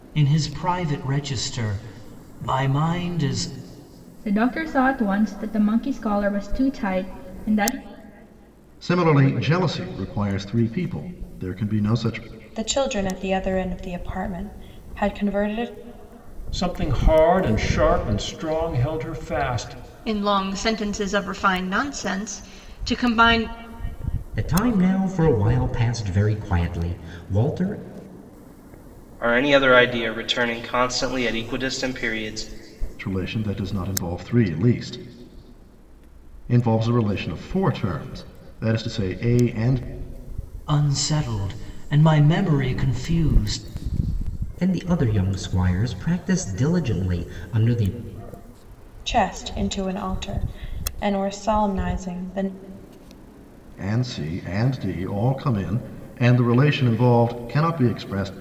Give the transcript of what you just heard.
In his private register, my mind is... The doctor saw at once that the monkey's collar was too tight and that... Similarly, jealousy requires 3 people. There can be no such... The children at the other end of the apartment had converted it... Something hard and sharp and strong held her fast. In long sentences of refined nonsense, to combine... The time now for a while passed very quietly. Walter... or any other idea returning constantly at equidistant periods. Relation that does not involve 3 at least. Involves a relation of 4 terms. That is to say, A and... Unsettled, and my memory confused. And the other young squires practiced diligently under the... chest into an altar, and were solemnizing the... And C and D all come in, and the relation involved cannot be expressed